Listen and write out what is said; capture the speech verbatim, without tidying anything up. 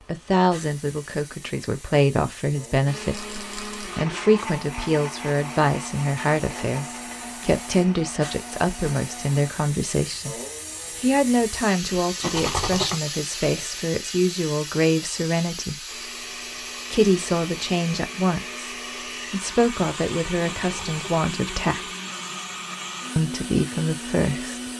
A thousand little coquetries were played off for his benefit, and frequent appeals for advice in her heart affairs kept tender subjects uppermost in their conversation. He had no time to alter the expression of his face for its usual grave serenity. Kitty saw the change at once, and spoke of it with her accustomed want of tact. To be from the first,